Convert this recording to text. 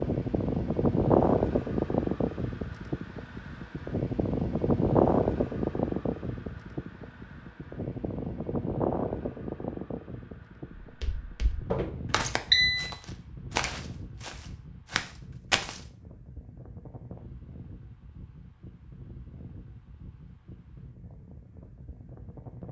(no speech)